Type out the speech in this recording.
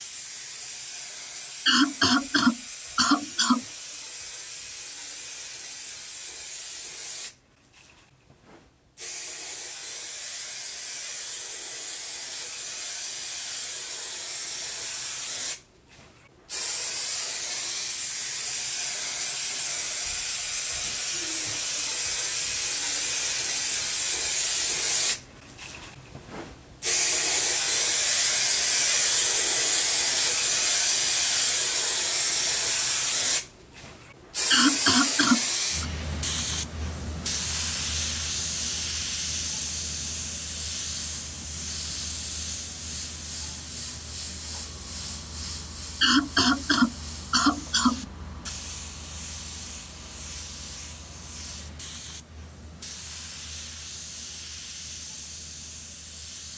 (no speech)